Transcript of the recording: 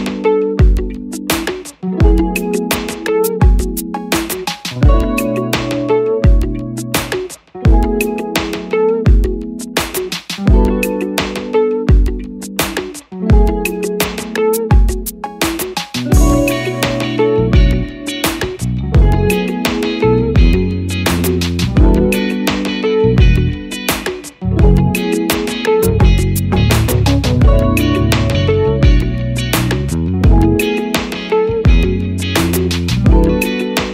(no speech)